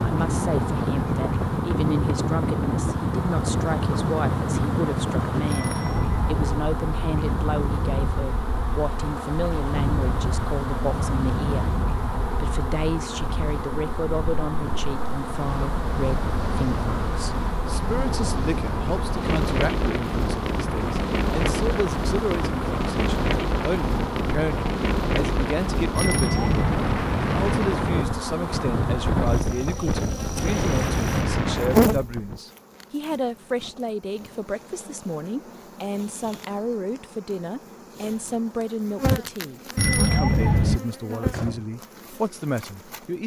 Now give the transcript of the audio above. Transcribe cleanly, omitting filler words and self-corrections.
I must say for him that, even in his drunkenness, he did not strike his wife as he would have struck a man. It was an open-handed blow he gave her, what in familiar language is called a box on the ear. But for days she carried the record of it on her cheek in 5 red fingermarks. Spirituous liquor helps to counteract the influence of these things, and Silver's exhilarating conversation only, apparently, as he began to get on a bit in the altered his views to some extent as regards the iniquity between the alternatives and shared doubloons. He had a fresh-laid egg for breakfast this morning, and some arrowroot for dinner, and some bread and milk for tea. "Come, Ed," said Mr. Wallace easily. "What's the matter? You're